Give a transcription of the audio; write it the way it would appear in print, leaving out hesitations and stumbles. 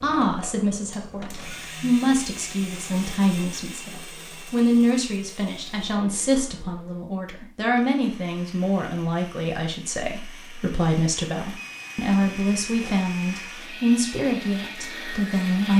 "Ah," said Mrs. Hepworth, "you must excuse this untidiness, Miss Hill. When the nursery is finished, I shall insist upon a little order." "There are many things more unlikely, I should say," replied Mr. Bell. "Our bliss we found in spirit yet, but then I